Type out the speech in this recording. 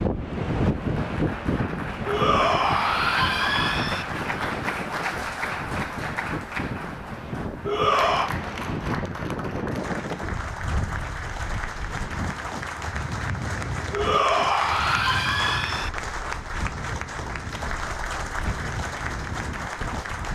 (no speech)